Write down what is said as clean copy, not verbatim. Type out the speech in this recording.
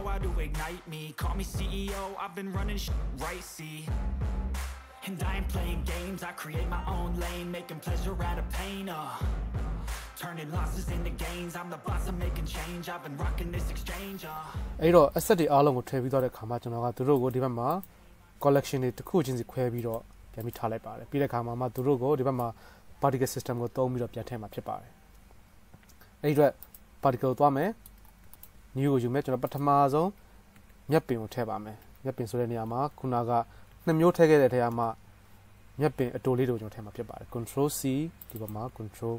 how to ignite me. Call me CEO, I've been running shit right, see. And I ain't playing games, I create my own lane, making pleasure out of pain, turning losses into gains. I'm the boss, I'm making change. I've been rocking this exchange, Ayo, asset the all of what we do the Kamachana to Rogo Divama collection it to coaching the Quabiro, Gamitale, Pira Kamama to Rogo, Divama particle system go to me of Yatema Pepare. Ayo, particle Twame, New you met Patamazo, Yapin Tebame, Yapin Soleniama, Kunaga, Namu take it at Yama, Yapin a tolito Tema Pepare. Control C, Divama, Control